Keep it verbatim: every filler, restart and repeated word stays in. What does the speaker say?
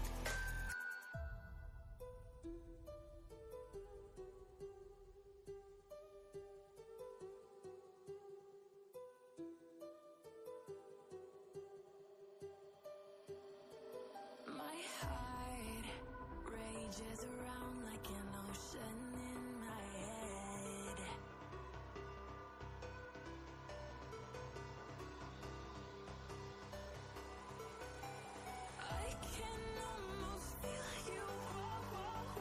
My heart rages around like an ocean in my head. I can almost feel you.